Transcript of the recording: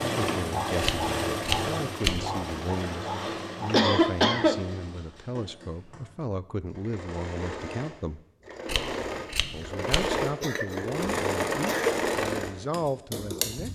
couldn't see the wings. Even if I had seen them with a telescope, a fellow couldn't live long enough to count them. Without stopping to warn or eat, I resolved to let the next